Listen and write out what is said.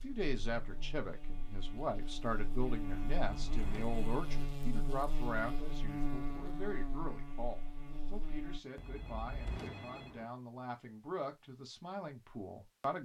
A few days after Chebok and his wife started building their nest in the old orchard, Peter dropped around as usual for a very early call. So Peter said goodbye and went on down the Laughing Brook to the Smiling Pool.